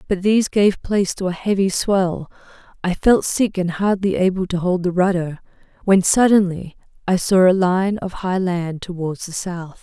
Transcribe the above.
but these gave place to a heavy swell. I felt sick and hardly able to hold the rudder, when suddenly I saw a line of high land towards the south.